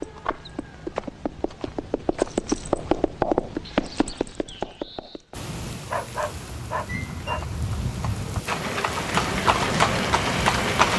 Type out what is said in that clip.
(no speech)